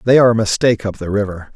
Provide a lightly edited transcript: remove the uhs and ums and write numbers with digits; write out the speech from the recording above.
They are a mistake up the river.